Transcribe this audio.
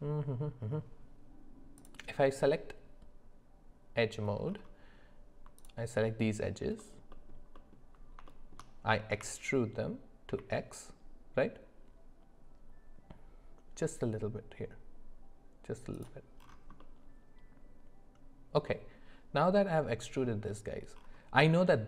If I select edge mode, I select these edges, I extrude them to X, right? Just a little bit here, just a little bit. Okay, now that I have extruded this, guys, I know that